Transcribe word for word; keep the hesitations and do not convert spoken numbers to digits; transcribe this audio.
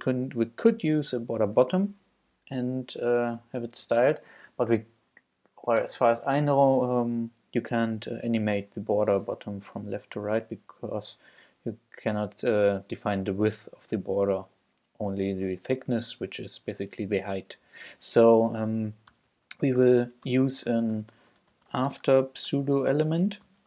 could we could use a border bottom and uh, have it styled, but we, or as far as I know, um, you can't uh, animate the border bottom from left to right because you cannot uh, define the width of the border, only the thickness, which is basically the height. So um, we will use an after pseudo element